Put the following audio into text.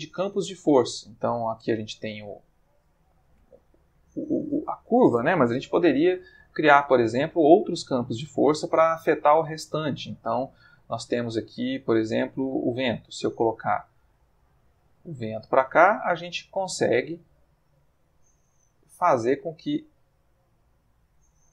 de campos de força. Então aqui a gente tem a curva, né? Mas a gente poderia criar, por exemplo, outros campos de força para afetar o restante. Então nós temos aqui, por exemplo, o vento. Se eu colocar o vento para cá, a gente consegue fazer com que